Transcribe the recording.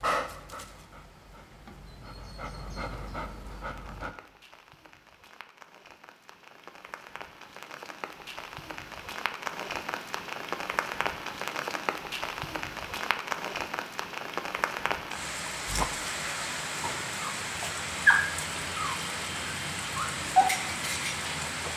(no speech)